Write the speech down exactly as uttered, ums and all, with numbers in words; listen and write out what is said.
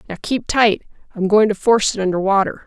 Now keep tight. I'm going to force it underwater.